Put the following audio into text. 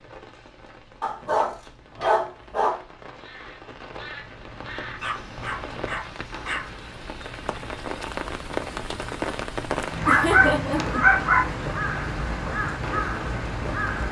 (no speech)